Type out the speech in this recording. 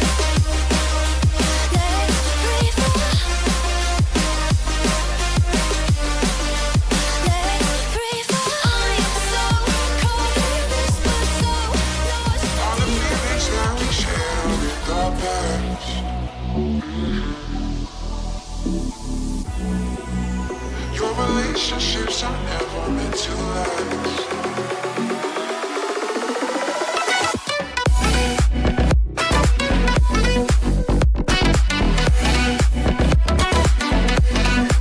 Your relationships are never meant to last.